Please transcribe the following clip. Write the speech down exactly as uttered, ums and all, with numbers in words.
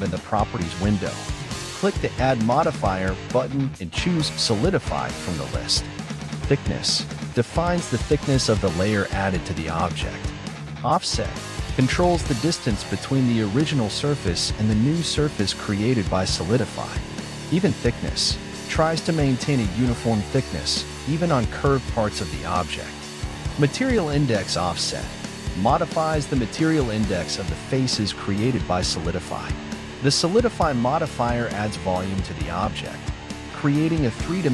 in the properties window. Click the Add Modifier button and choose Solidify from the list. Thickness defines the thickness of the layer added to the object. Offset controls the distance between the original surface and the new surface created by Solidify. Even thickness tries to maintain a uniform thickness, even on curved parts of the object. Material Index Offset modifies the material index of the faces created by Solidify. The Solidify modifier adds volume to the object, creating a three-dimensional